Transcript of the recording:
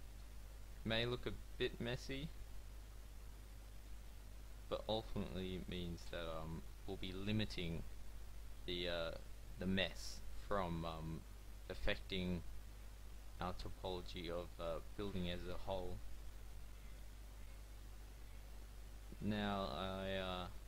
may look a bit messy, but ultimately it means that we'll be limiting the mess from affecting our topology of building as a whole. Now